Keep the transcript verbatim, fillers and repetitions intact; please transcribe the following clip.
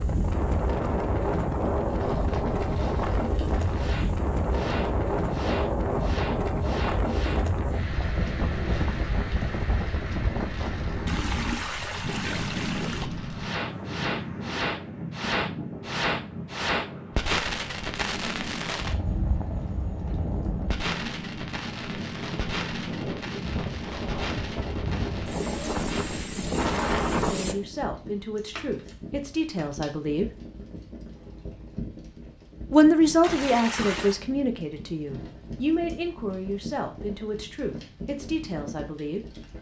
Yourself into its truth, its details, I believe. When the result of the accident was communicated to you, you made inquiry yourself into its truth, its details, I believe.